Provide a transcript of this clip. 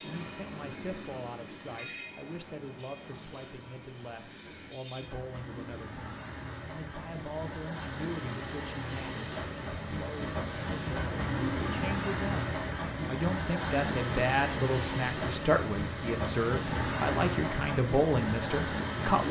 He sent my 5th ball out of sight. I wish that his love for swiping hinted less, or my bowling of another kind, and his diabolical ingenuity with which he managed, blow for blow, to change his end. "I don't think that's a bad little smack to start with," he observed. "I like your kind of bowling, mister. Caught